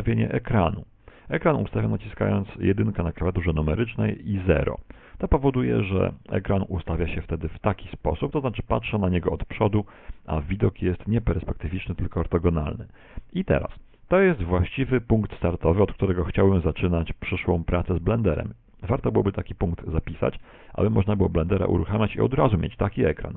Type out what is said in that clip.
ustawienie ekranu. Ekran ustawiam naciskając 1 na klawiaturze numerycznej i 0. To powoduje, że ekran ustawia się wtedy w taki sposób, to znaczy patrzę na niego od przodu, a widok jest nie perspektywiczny, tylko ortogonalny. I teraz, to jest właściwy punkt startowy, od którego chciałem zaczynać przyszłą pracę z Blenderem. Warto byłoby taki punkt zapisać, aby można było Blendera uruchamiać i od razu mieć taki ekran.